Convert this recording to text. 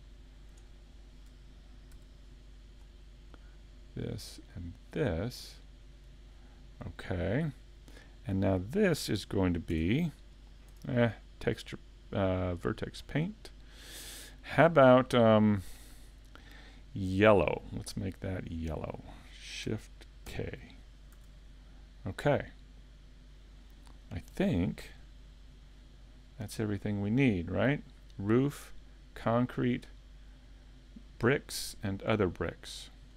this, and this. Okay. And now this is going to be texture, vertex paint. How about yellow? Let's make that yellow. Shift K. Okay. I think that's everything we need, right? Roof, concrete, bricks, and other bricks.